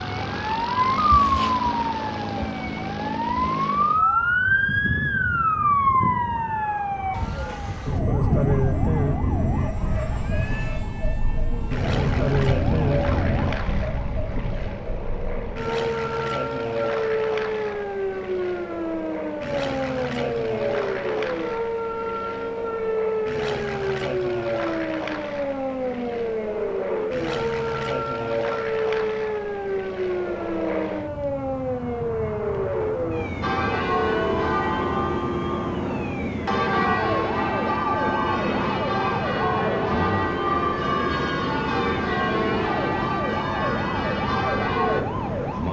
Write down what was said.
(no speech)